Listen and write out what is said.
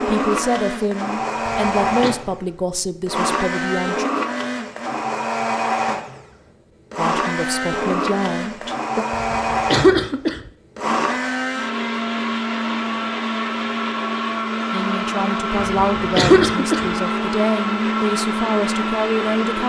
People said of him, and like most public gossip, this was probably untrue. Parchment of Scotland Yard. In trying to puzzle out the various mysteries of the day, goes so far as to carry an